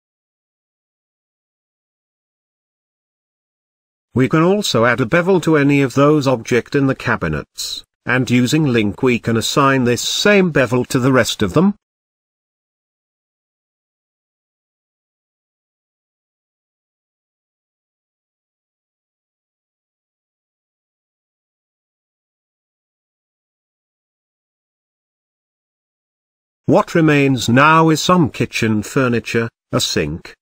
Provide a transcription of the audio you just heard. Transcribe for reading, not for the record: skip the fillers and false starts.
We can also add a bevel to any of those objects in the cabinets, and using link we can assign this same bevel to the rest of them. What remains now is some kitchen furniture, a sink,